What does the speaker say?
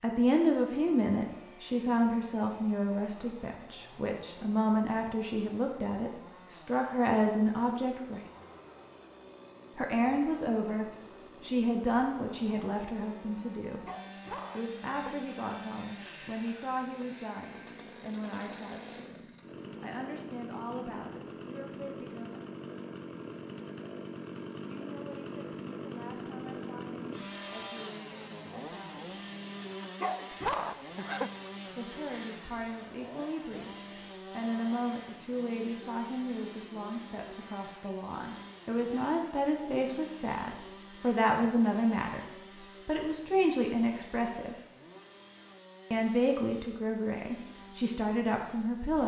At the end of a few minutes she found herself near a rustic bench, which, a moment after she had looked at it, struck her as an object great. Her errand was over. She had done what she had left her husband to do. It was after he got home, when he saw he was dying, and when I saw it too. I understand all about it. We were afraid to go back. Do you know what he said to me the last time I saw him, as he lay there and died? With her his parting was equally brief, and in a moment the two ladies saw him move with long steps across the lawn. It was not that his face was sad, for that was another matter, but it was strangely inexpressive. And vaguely to grow gray. She started up from her pillow.